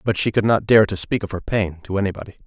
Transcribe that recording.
but she could not dare to speak of her pain to anybody.